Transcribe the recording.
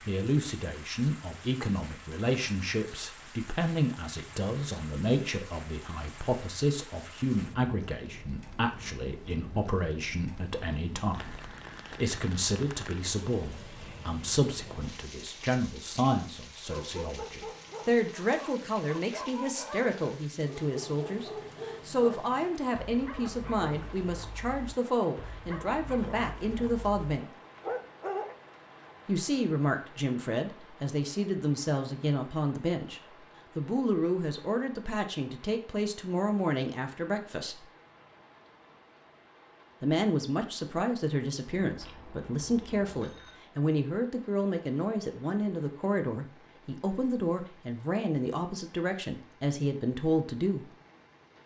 the elucidation of economic relationships, depending as it does on the nature of the hypothesis of human aggregation actually in operation at any time, is considered to be subordinate and subsequent to this general science of sociology. "Their dreadful colour makes me hysterical," he said to his soldiers. "So if I am to have any peace of mind, we must charge the foe and drive them back into the fog bank." "You see," remarked Jimfred, as they seated themselves again upon the bench, "the Boolooroo has ordered the patching to take place to morrow morning after breakfast." The man was much surprised at her disappearance, but listened carefully, and when he heard the girl make a noise at one end of the corridor, he opened the door and ran in the opposite direction, as he had been told to do.